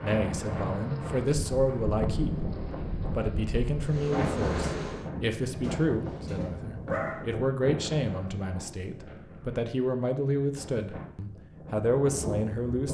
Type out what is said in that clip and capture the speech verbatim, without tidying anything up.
Nay, said Balin, for this sword will I keep, but it be taken from me with force. If this be true, said Arthur, it were great shame unto mine estate, but that he were mightily withstood. How there was slain her loose